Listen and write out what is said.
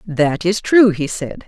"That is true," he said.